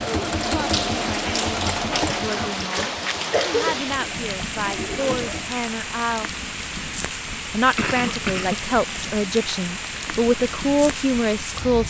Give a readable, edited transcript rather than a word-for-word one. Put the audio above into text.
Trust me, my king, said Lord Greenhouse. We had him out here by sword, hammer, not frantically like Celts or Egyptians, but with a cool, humorous cruelty